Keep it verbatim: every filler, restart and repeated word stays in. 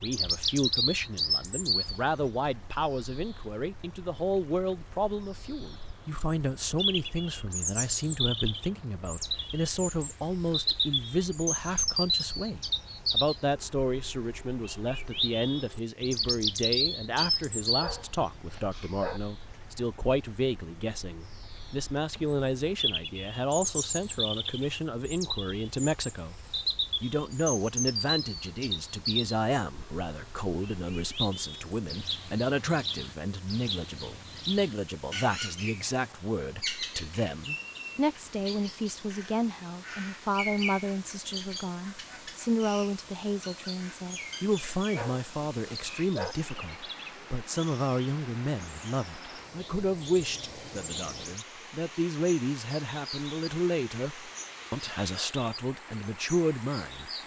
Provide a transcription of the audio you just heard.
We have a fuel commission in London with rather wide powers of inquiry into the whole world problem of fuel. You find out so many things for me that I seem to have been thinking about in a sort of almost invisible, half-conscious way. About that story, Sir Richmond was left at the end of his Avebury day, and after his last talk with Doctor Martineau, still quite vaguely guessing. This masculinization idea had also sent her on a commission of inquiry into Mexico. You don't know what an advantage it is to be as I am, rather cold and unresponsive to women, and unattractive and negligible. Negligible, that is the exact word, to them. Next day, when the feast was again held, and her father, mother, and sisters were gone, Cinderella went to the hazel tree and said, You will find my father extremely difficult, but some of our younger men would love it. I could have wished, said the doctor, that these ladies had happened a little later. Has a startled and matured mind,